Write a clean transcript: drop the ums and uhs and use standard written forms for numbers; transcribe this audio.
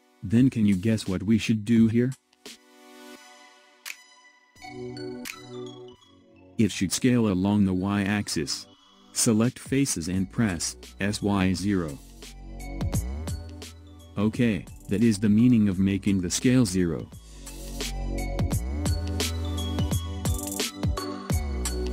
Then can you guess what we should do here? It should scale along the y-axis. Select faces and press SY0. Okay, that is the meaning of making the scale 0.